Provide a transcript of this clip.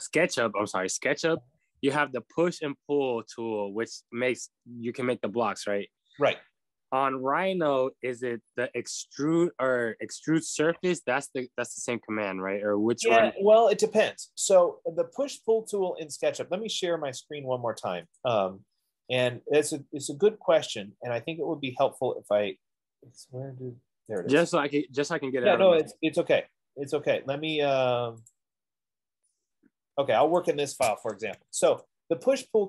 SketchUp, you have the push and pull tool, which makes you can make the blocks, right? Right. On Rhino, is it the extrude surface? That's the same command, right? Or which one? Yeah, well, it depends. So the push-pull tool in SketchUp, let me share my screen one more time. And it's a good question, and I think it would be helpful if there it is. Just so I can get it. Yeah, no, it's okay. It's okay. Let me. Okay, I'll work in this file, for example. So the push-pull